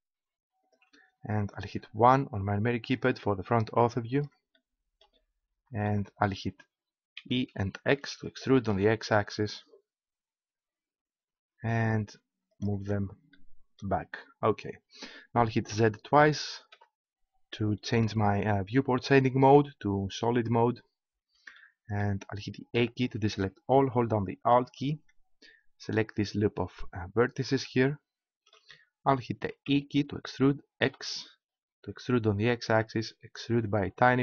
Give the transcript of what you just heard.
and I'll hit 1 on my memory keypad for the front ortho view, and I'll hit E and X to extrude on the X-axis and move them back. Okay, now I'll hit Z twice to change my viewport shading mode to solid mode, and I'll hit the A key to deselect all, hold down the Alt key, select this loop of vertices here. I'll hit the E key to extrude X, to extrude on the X-axis, extrude by a tiny